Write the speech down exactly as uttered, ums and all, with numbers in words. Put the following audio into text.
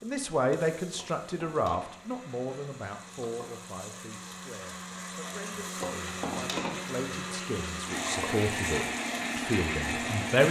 In this way they constructed a raft not more than about four or five feet square, but rendered solid by the inflated skins which supported it, fielding, and very